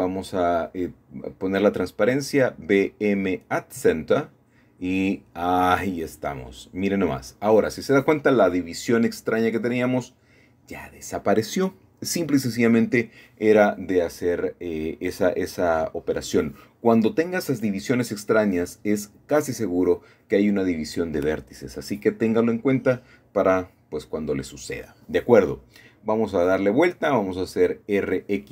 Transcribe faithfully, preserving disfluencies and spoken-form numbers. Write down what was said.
Vamos a eh, poner la transparencia B M Ad Center y ahí estamos. Miren nomás. Ahora, si se da cuenta, la división extraña que teníamos ya desapareció. Simple y sencillamente era de hacer eh, esa, esa operación. Cuando tengas esas divisiones extrañas, es casi seguro que hay una división de vértices. Así que ténganlo en cuenta para pues, cuando le suceda. ¿De acuerdo? Vamos a darle vuelta. Vamos a hacer R X.